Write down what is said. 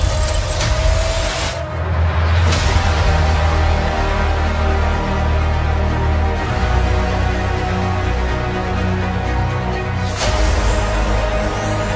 (no speech)